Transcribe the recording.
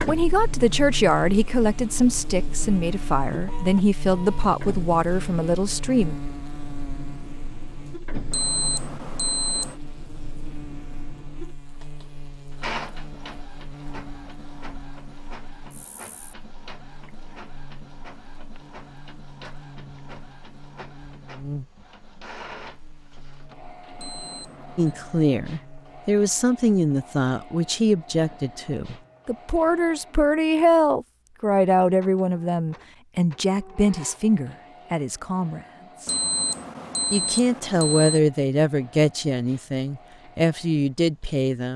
When he got to the churchyard, he collected some sticks and made a fire. Then he filled the pot with water from a little stream. Clear. There was something in the thought which he objected to. "The porter's purty health!" cried out every one of them, and Jack bent his finger at his comrades. You can't tell whether they'd ever get you anything after you did pay them.